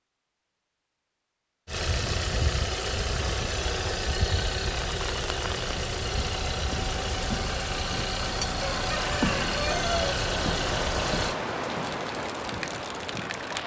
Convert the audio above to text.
(no speech)